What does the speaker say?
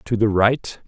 To the right,